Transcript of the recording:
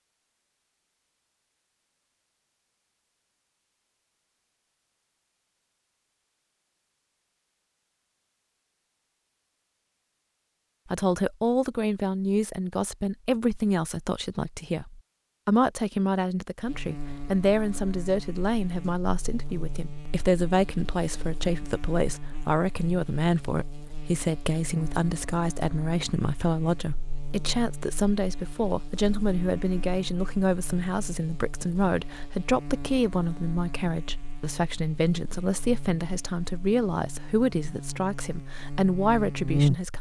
I told her all the Greenvale news and gossip and everything else I thought she'd like to hear. I might take him right out into the country, and there in some deserted lane have my last interview with him. If there's a vacant place for a chief of the police, I reckon you're the man for it, he said, gazing with undisguised admiration at my fellow lodger. It chanced that some days before, a gentleman who had been engaged in looking over some houses in the Brixton Road had dropped the key of one of them in my carriage. Satisfaction in vengeance unless the offender has time to realise who it is that strikes him and why retribution has come.